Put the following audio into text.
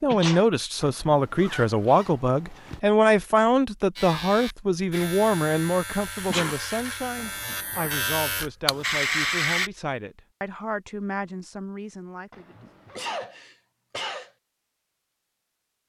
No one noticed so small a creature as a wogglebug, and when I found that the hearth was even warmer and more comfortable than the sunshine, I resolved to establish my future home beside it. It's hard to imagine some reason likely to...